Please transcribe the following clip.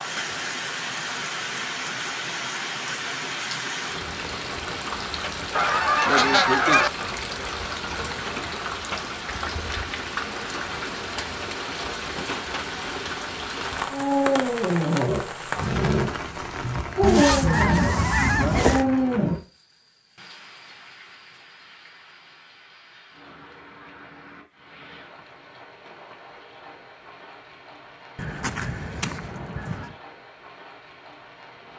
(no speech)